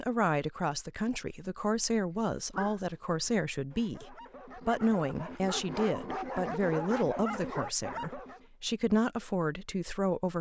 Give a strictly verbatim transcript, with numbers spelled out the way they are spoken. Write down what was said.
a ride across the country, the Corsair was all that a Corsair should be. But knowing, as she did, but very little of the Corsair, she could not afford to throw over